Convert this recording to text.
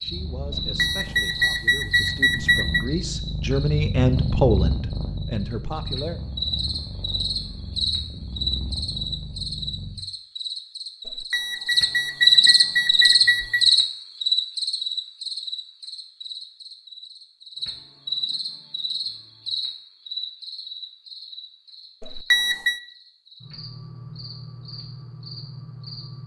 She was especially popular with the students from Greece, Germany, and Poland, and her popularity.